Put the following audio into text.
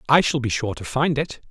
I shall be sure to find it.